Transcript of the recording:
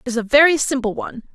is a very simple one.